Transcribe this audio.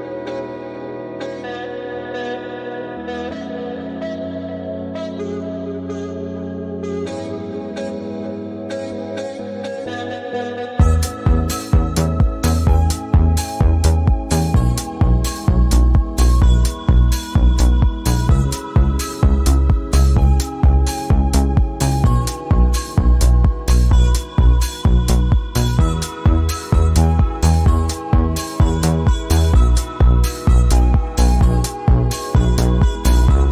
(no speech)